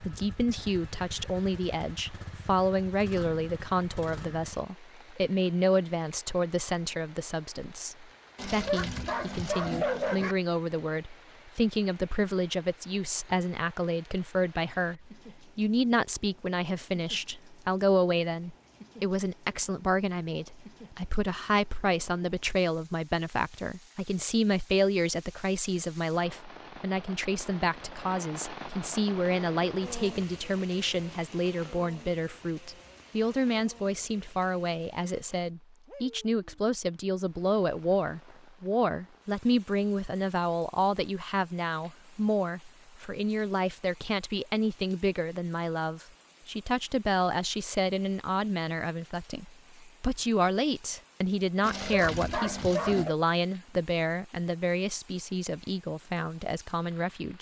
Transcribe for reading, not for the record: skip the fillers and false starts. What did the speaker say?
The deepened hue touched only the edge, following regularly the contour of the vessel. It made no advance toward the center of the substance. Becky, he continued, lingering over the word, thinking of the privilege of its use as an accolade conferred by her. You need not speak when I have finished. I'll go away then. It was an excellent bargain I made. I put a high price on the betrayal of my benefactor. I can see my failures at the crises of my life, and I can trace them back to causes, can see wherein a lightly taken determination has later borne bitter fruit. The older man's voice seemed far away as it said, Each new explosive deals a blow at war. War, let me bring with an avowal all that you have now, more, for in your life there can't be anything bigger than my love. She touched a bell as she said in an odd manner of inflecting, But you are late! And he did not care what peaceful zoo the lion, the bear, and the various species of eagle found as common refuge.